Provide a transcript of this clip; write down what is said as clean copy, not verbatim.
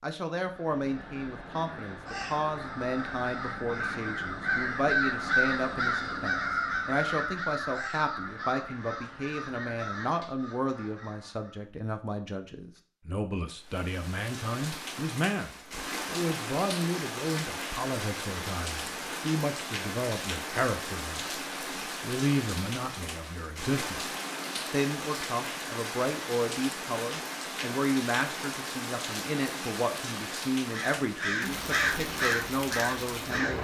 I shall therefore maintain with confidence the cause of mankind before the sages, who invite me to stand up in its defense, and I shall think myself happy if I can but behave in a manner not unworthy of my subject and of my judges. Noblest study of mankind is man. Who has brought you to go into politics all time, too much to develop your character, relieve the monotony of your existence. Thin or tough, of a bright or a deep color, and were you master to see nothing in it for what can be seen in every tree, such a picture would no longer resemble